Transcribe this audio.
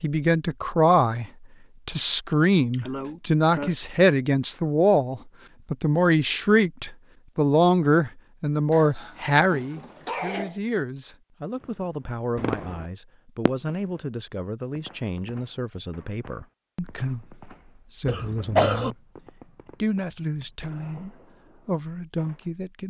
He began to cry, to scream, to knock his head against the wall. But the more he shrieked, the longer and the more Harry drew his ears. I looked with all the power of my eyes, but was unable to discover the least change in the surface of the paper. "Come," said the little man. "Do not lose time over a donkey that can